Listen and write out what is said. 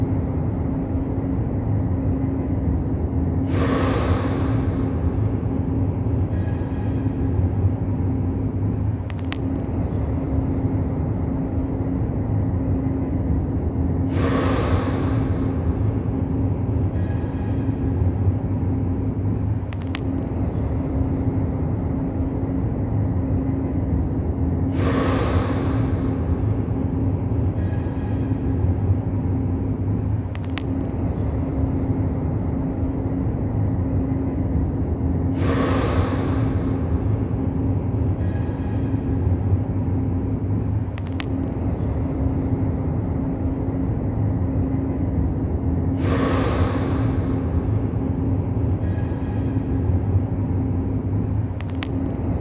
(no speech)